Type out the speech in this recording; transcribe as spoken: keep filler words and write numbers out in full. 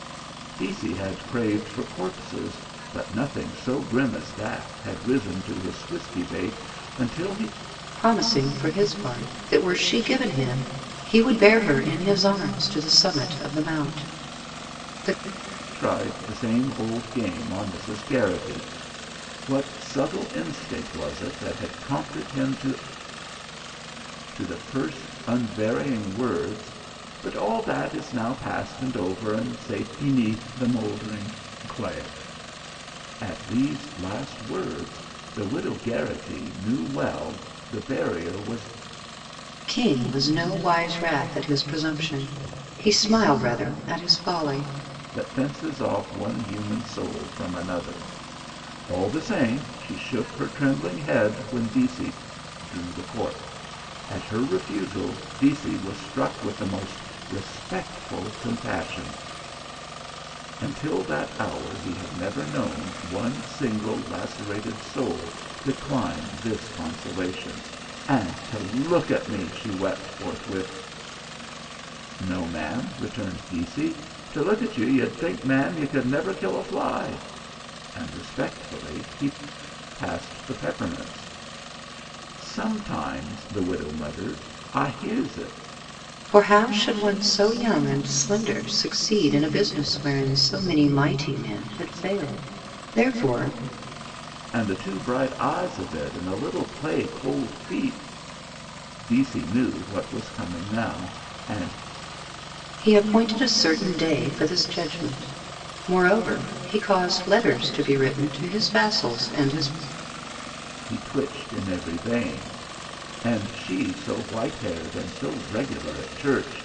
Easy had craved for corpses, but nothing so grim as that had risen to his whiskey bait until he... Promising for his part that were she given him, he would bear her in his arms to the summit of the mount. The... tried the same old game on Missus Garrity. What subtle instinct was it that had prompted him to, to the first unvarying words, but all that is now past and over and safe beneath the mouldering clay. At these last words, the widow Garrity knew well the barrier was... King was no wise wrath at his presumption. He smiled rather at his folly. That fences off one human soul from another. All the same, she shook her trembling head when Deasy drew the cork. At her refusal, Deasy was struck with the most respectful compassion. Until that hour he had never known one single lacerated soul decline this consolation. And to look at me, she wept forthwith. No, ma'am, returned Deasy. To look at you, you'd think, ma'am, you could never kill a fly. And respectfully he passed the peppermints. Sometimes, the widow muttered, I hears it. For how should one so young and slender succeed in a business wherein so many mighty men had failed? Therefore... And the two bright eyes of it and the little clay cold feet. Deasy knew what was coming now, and... He appointed a certain day for this judgment. Moreover, he caused letters to be written to his vassals and his... He twitched in every vein. And she, so white-haired and so regular at church,